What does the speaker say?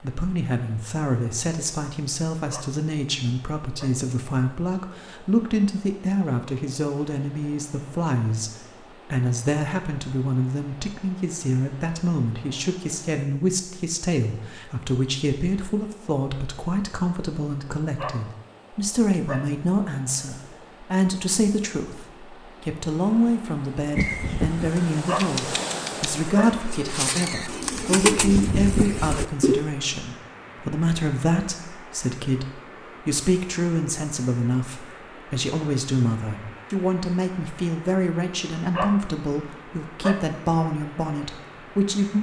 The pony, having thoroughly satisfied himself as to the nature and properties of the fireplug, looked into the air after his old enemies, the flies, and as there happened to be one of them tickling his ear at that moment, he shook his head and whisked his tail, after which he appeared full of thought, but quite comfortable and collected. Mr. Abel made no answer, and, to say the truth, kept a long way from the bed and very near the door. His regard for Kit, however, overcame every other consideration. "For the matter of that," said Kit, "you speak true and sensible enough, as you always do, mother. If you want to make me feel very wretched and uncomfortable, you'll keep that bow on your bonnet, which you've